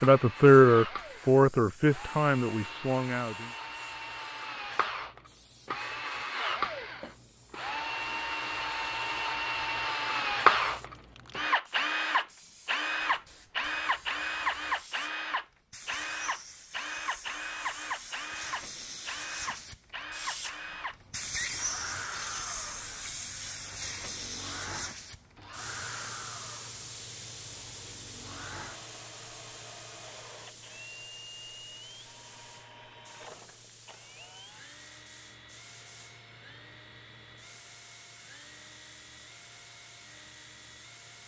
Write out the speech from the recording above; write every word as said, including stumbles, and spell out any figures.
about the third or fourth or fifth time that we swung out.